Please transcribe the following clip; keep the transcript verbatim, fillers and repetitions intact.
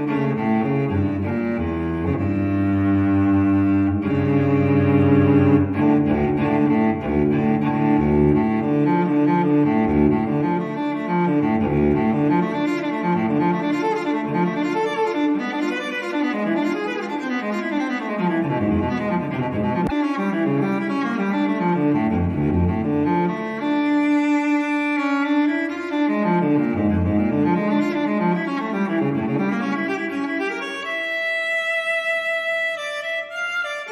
(no speech)